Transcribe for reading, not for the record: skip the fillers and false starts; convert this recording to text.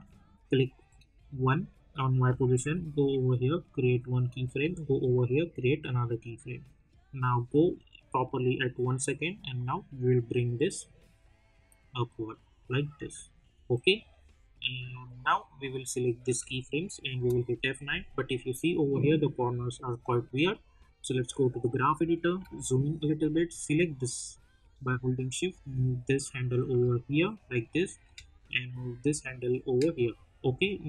click 1 on my position, go over here, create one keyframe, go over here, create another keyframe. Now go properly at 1 second, and now we will bring this upward like this. Okay, and now we will select these keyframes and we will hit F9. But if you see over here, the corners are quite weird. So let's go to the graph editor, zoom in a little bit, select this by holding shift, move this handle over here like this, and move this handle over here. Okay.